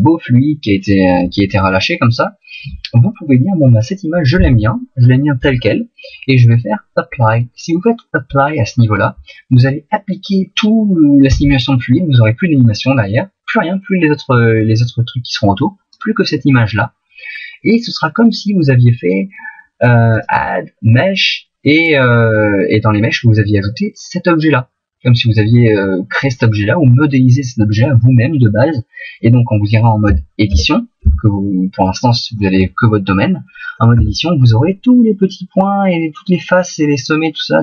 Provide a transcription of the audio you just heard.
beau fluide qui a été relâché comme ça, vous pouvez dire bon bah cette image je l'aime bien telle quelle, et je vais faire apply. Si vous faites apply à ce niveau-là, vous allez appliquer tout la simulation de fluide, vous n'aurez plus d'animation derrière, plus rien, plus les autres trucs qui seront autour, plus que cette image-là, et ce sera comme si vous aviez fait add mesh et dans les mèches vous aviez ajouté cet objet-là. Comme si vous aviez créé cet objet-là ou modélisé cet objet-là vous-même de base. Et donc, quand vous irez en mode édition, que pour l'instant, vous n'avez que votre domaine, en mode édition, vous aurez tous les petits points et toutes les faces et les sommets, tout ça,